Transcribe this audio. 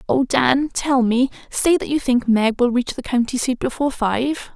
Oh Dan, tell me, say that you think Meg will reach the county seat before 5.